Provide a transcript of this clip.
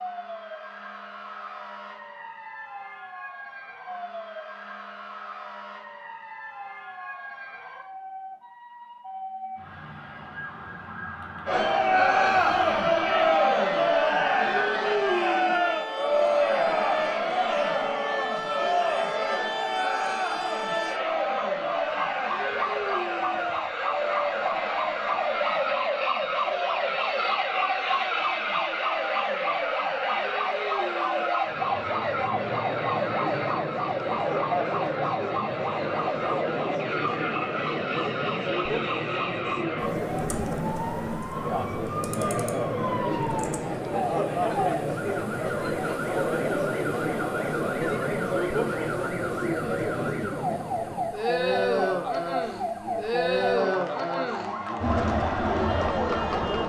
(no speech)